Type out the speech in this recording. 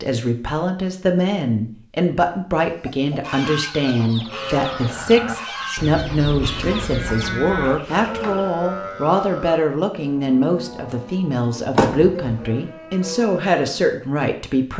as repellent as the men, and Button-Bright began to understand that the 6 snub-nosed princesses were, after all, rather better looking than most of the females of the Blue Country, and so had a certain right to be proud